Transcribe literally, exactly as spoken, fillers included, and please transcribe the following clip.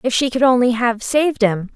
If she could only have saved him.